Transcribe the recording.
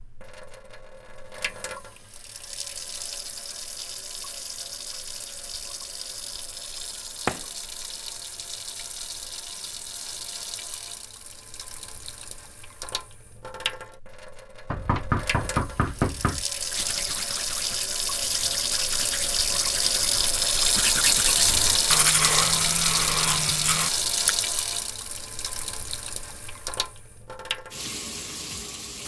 (no speech)